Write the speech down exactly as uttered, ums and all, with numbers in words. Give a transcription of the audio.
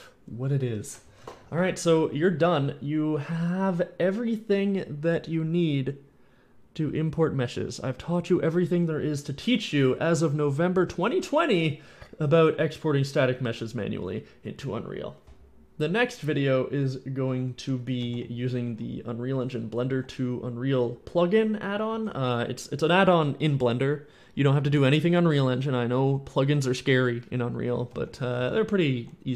what it is. All right, so you're done. You have everything that you need to import meshes. I've taught you everything there is to teach you as of November twenty twenty about exporting static meshes manually into Unreal. The next video is going to be using the Unreal Engine Blender to Unreal plugin add-on. Uh, it's, it's an add-on in Blender. You don't have to do anything Unreal Engine. I know plugins are scary in Unreal, but uh, they're pretty easy.